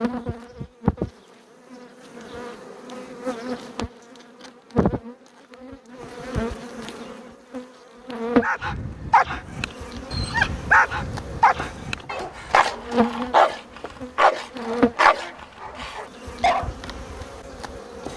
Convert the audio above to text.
(no speech)